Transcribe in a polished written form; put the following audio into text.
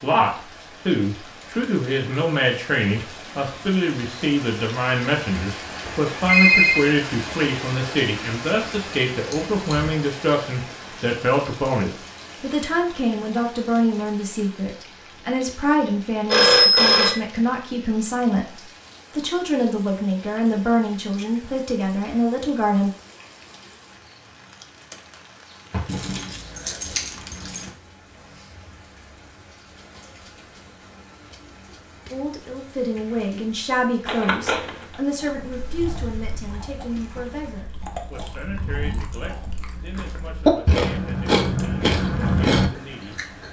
Lot, who, true to his nomad training, hospitably received the divine messengers, was finally persuaded to flee from the city and thus escape the overwhelming destruction that fell upon it. But the time came when Dr. Burney learned the secret, and his pride in Fanny's accomplishment could not keep him silent. The children of the Wigmaker and the Burney children played together in a little garden. Old, ill-fitting wig and shabby clothes, and the servant refused to admit him, taking him for a beggar. Was sanitary neglect then as much of a sin as it would be to forgive the needy